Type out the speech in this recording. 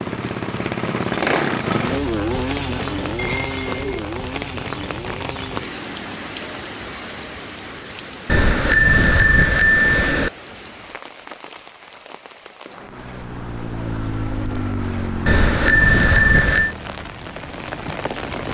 (no speech)